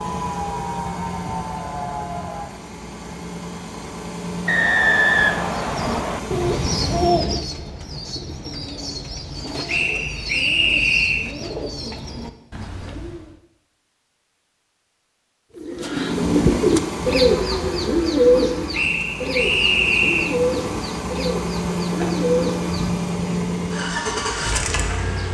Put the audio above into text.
(no speech)